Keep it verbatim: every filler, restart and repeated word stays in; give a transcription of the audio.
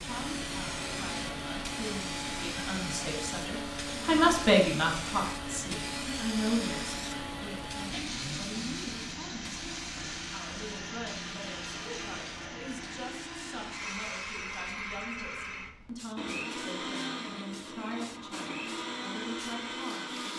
An unsafe subject. I must beg you not to talk at the sea. I know this. It's just such a mother who has a young person. Tom,